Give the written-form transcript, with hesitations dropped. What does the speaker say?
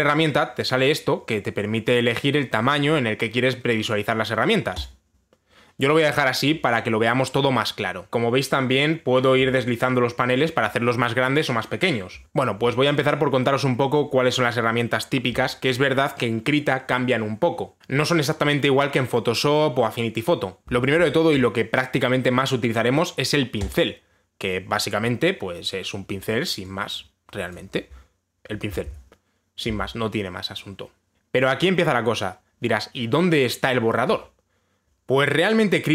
herramienta te sale esto que te permite elegir el tamaño en el que quieres previsualizar las herramientas. Yo lo voy a dejar así para que lo veamos todo más claro. Como veis también puedo ir deslizando los paneles para hacerlos más grandes o más pequeños. Bueno, pues voy a empezar por contaros un poco cuáles son las herramientas típicas, que es verdad que en Krita cambian un poco. No son exactamente igual que en Photoshop o Affinity Photo. Lo primero de todo y lo que prácticamente más utilizaremos es el pincel, que básicamente pues es un pincel sin más, realmente. El pincel, sin más, no tiene más asunto. Pero aquí empieza la cosa. Dirás, ¿y dónde está el borrador? Pues realmente